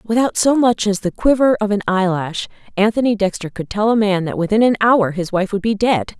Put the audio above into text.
Without so much as the quiver of an eyelash, Anthony Dexter could tell a man that within an hour his wife would be dead.